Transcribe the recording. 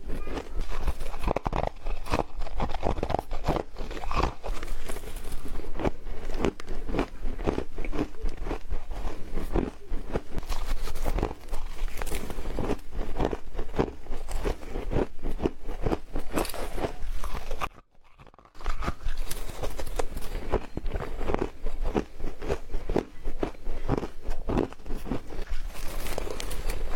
(no speech)